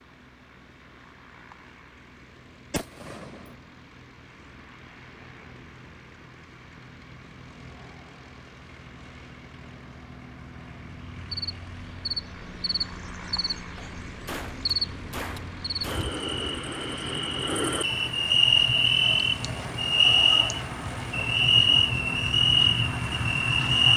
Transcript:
(no speech)